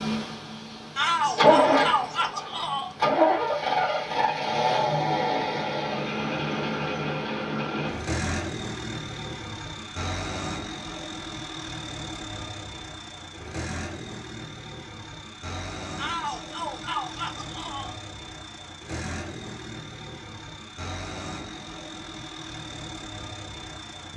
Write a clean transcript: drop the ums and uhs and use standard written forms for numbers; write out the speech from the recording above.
(no speech)